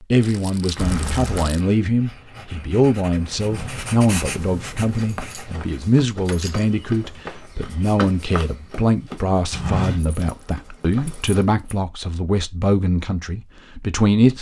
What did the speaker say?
Everyone was going to cut away and leave him. He'd be all by himself, no one but the dog for company. He'd be as miserable as a bandicoot, but no one cared a blank brass farden about that. To the back blocks of the West Bogan country, between it